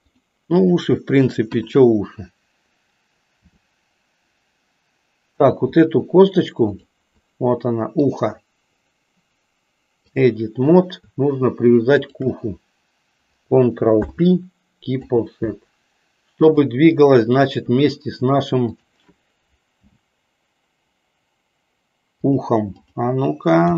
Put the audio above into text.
Ну, уши, в принципе, что уши. Так, вот эту косточку, вот она, ухо. Edit Mode нужно привязать к уху. Ctrl-P, Keep Offset. Чтобы двигалось, значит, вместе с нашим ухом. А ну-ка.